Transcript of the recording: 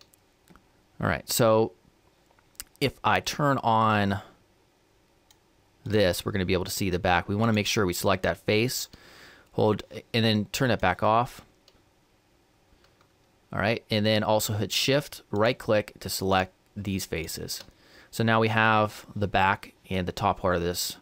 All right, so if I turn on this, we're going to be able to see the back. We want to make sure we select that face, hold, and then turn that back off. All right, and then also hit Shift, right-click to select these faces. So now we have the back and the top part of this